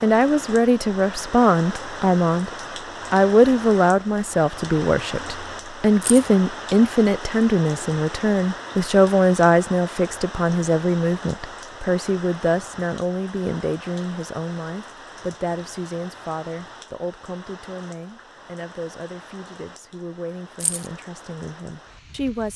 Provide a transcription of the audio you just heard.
And I was ready to respond, Armand. I would have allowed myself to be worshipped, and given infinite tenderness in return. With Chauvelin's eyes now fixed upon his every movement, Percy would thus not only be endangering his own life, but that of Suzanne's father, the old Comte de Tournay, and of those other fugitives who were waiting for him and trusting in him. She was